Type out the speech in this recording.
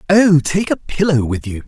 Oh, take a pillow with you.